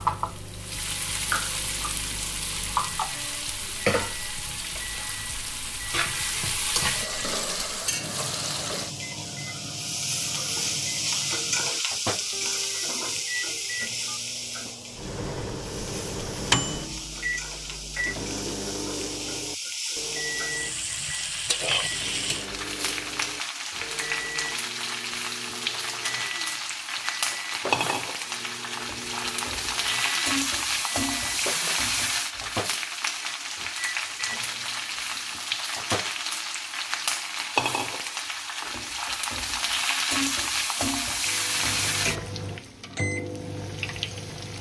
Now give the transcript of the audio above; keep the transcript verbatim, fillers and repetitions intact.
(no speech)